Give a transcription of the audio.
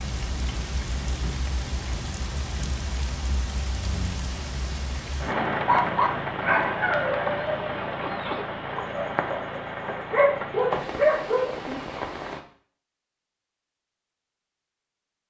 (no speech)